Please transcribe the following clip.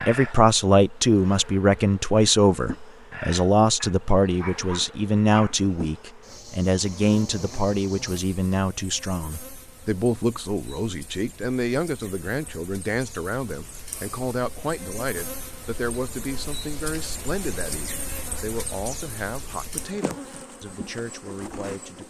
Every proselyte, too, must be reckoned twice over, as a loss to the party which was even now too weak, and as a gain to the party which was even now too strong. They both looked so rosy-cheeked, and the youngest of the grandchildren danced around them and called out quite delighted that there was to be something very splendid that evening. They were all to have hot potatoes. The church were required to